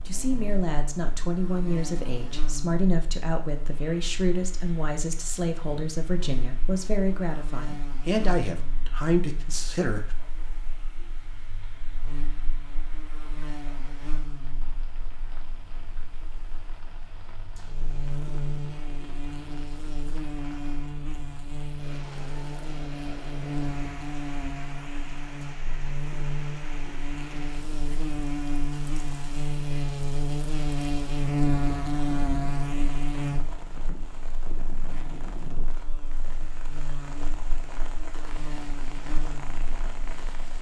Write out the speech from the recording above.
To see mere lads not 21 years of age, smart enough to outwit the very shrewdest and wisest slaveholders of Virginia, was very gratifying. And I have time to consider.